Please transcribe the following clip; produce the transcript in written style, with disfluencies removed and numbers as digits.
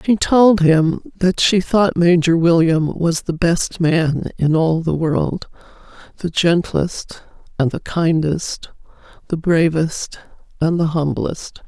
She told him that she thought Major William was the best man in all the world, the gentlest and the kindest, the bravest and the humblest.